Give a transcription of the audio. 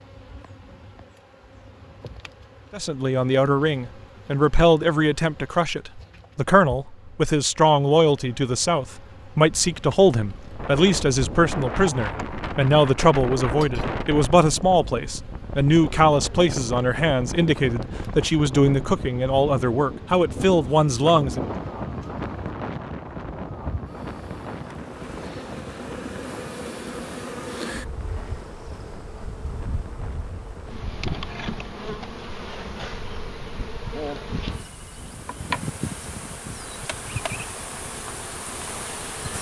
incessantly on the outer ring, and repelled every attempt to crush it. The Colonel, with his strong loyalty to the South, might seek to hold him, at least as his personal prisoner, and now the trouble was avoided. It was but a small place, and new callous places on her hands indicated that she was doing the cooking and all other work. How it filled one's lungs and